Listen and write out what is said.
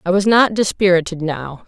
I was not dispirited now.